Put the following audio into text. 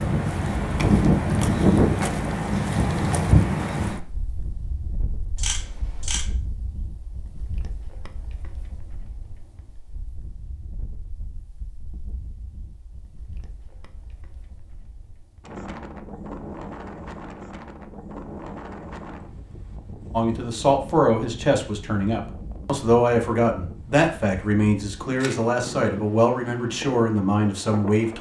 Belonging to the salt furrow, his chest was turning up. Also, though I have forgotten, that fact remains as clear as the last sight of a well-remembered shore in the mind of some wave